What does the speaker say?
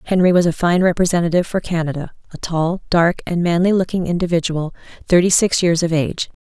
Henry was a fine representative for Canada, a tall, dark, and manly-looking individual, 36 years of age.